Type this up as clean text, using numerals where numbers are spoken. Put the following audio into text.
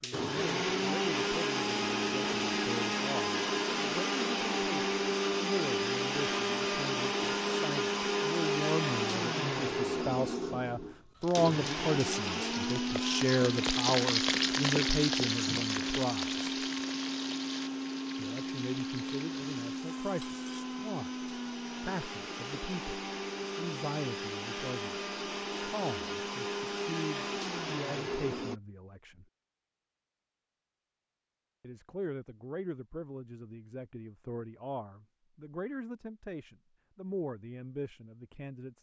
But if you're ready to put in the investment so far, what do you think more of your ambition in terms of silence, no longer while the interest espoused by a throng of partisans who hope to share the power when their patron has won the prize? The election may be considered as a national crisis. Why? Passion of the people, anxiety of the president, calm which succeeds the agitation of the election. It is clear that the greater the privileges of the executive authority are, the greater is the temptation, the more the ambition of the candidates